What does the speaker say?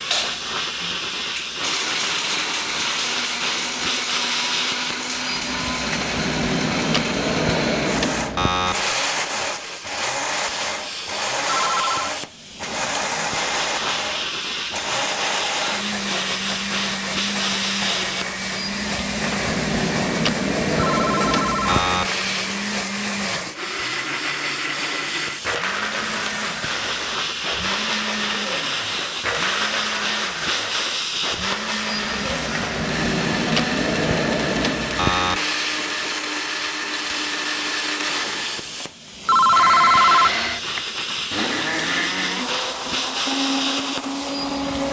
(no speech)